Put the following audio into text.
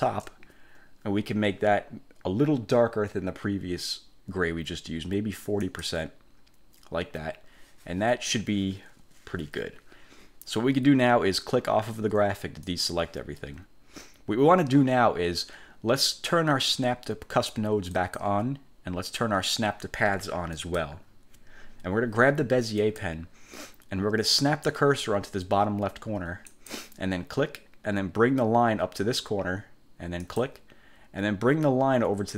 top, and we can make that a little darker than the previous gray we just used, maybe 40% like that, and that should be pretty good. So what we can do now is click off of the graphic to deselect everything. What we want to do now is let's turn our snap to cusp nodes back on, and let's turn our snap to paths on as well. And we're going to grab the Bezier pen, and we're going to snap the cursor onto this bottom left corner, and then click, and then bring the line up to this corner, and then click, and then bring the line over to